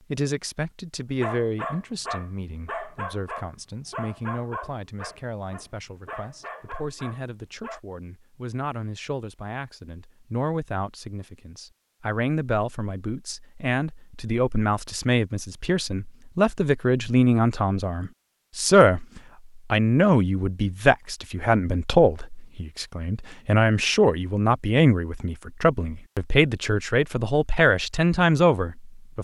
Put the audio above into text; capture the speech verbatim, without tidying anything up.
"It is expected to be a very interesting meeting," observed Constance, making no reply to Miss Caroline's special request. The porcine head of the churchwarden was not on his shoulders by accident, nor without significance. I rang the bell for my boots, and, to the open-mouthed dismay of Missus Pearson, left the vicarage leaning on Tom's arm. "Sir, I know you would be vexed if you hadn't been told," he exclaimed, "and I am sure you will not be angry with me for troubling you. I've paid the church rate for the whole parish ten times over.